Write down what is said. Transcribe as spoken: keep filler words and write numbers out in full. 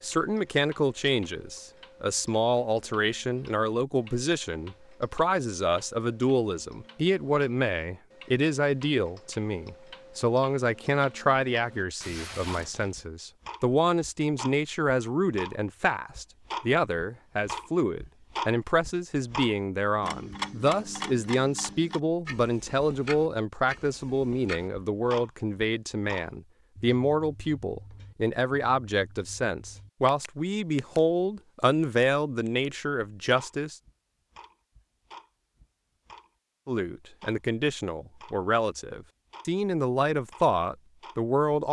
Certain mechanical changes, a small alteration in our local position, apprises us of a dualism. Be it what it may, it is ideal to me, so long as I cannot try the accuracy of my senses. The one esteems nature as rooted and fast, the other as fluid, and impresses his being thereon. Thus is the unspeakable but intelligible and practicable meaning of the world conveyed to man, the immortal pupil, in every object of sense, whilst we behold unveiled the nature of justice, absolute and the conditional or relative. Seen in the light of thought, the world